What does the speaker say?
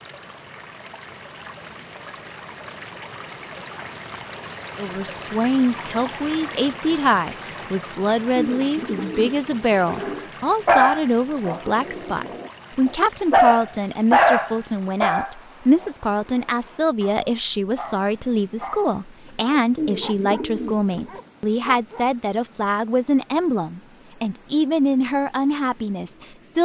Over swaying kelpweed 8 feet high, with blood-red leaves as big as a barrel, all dotted over with black spots. When Captain Carleton and Mr. Fulton went out, Mrs. Carleton asked Sylvia if she was sorry to leave the school, and if she liked her schoolmates. Lee had said that a flag was an emblem, and even in her unhappiness,